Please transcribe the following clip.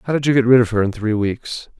How did you get rid of her in 3 weeks?